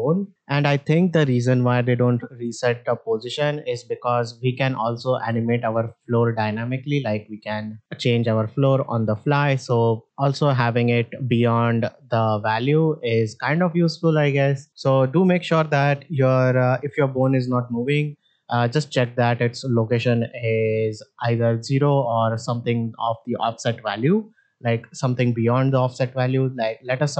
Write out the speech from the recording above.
phone. And I think the reason why they don't reset the position is because we can also animate our floor dynamically, like we can change our floor on the fly. So also having it beyond the value is kind of useful, I guess. So do make sure that if your bone is not moving, just check that its location is either 0 or something of the offset value, like something beyond the offset value. Like let us